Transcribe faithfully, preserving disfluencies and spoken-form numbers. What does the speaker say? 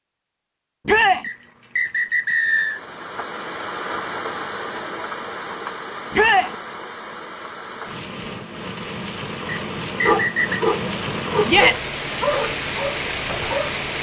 Yes!